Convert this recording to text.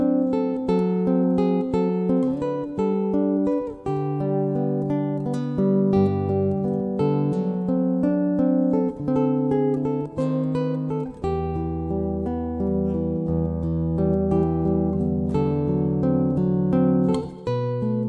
(no speech)